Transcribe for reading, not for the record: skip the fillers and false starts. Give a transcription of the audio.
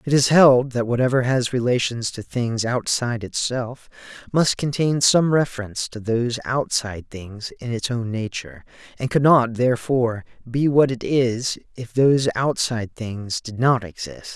It is held that whatever has relations to things outside itself must contain some reference to those outside things in its own nature, and could not, therefore, be what it is if those outside things did not exist.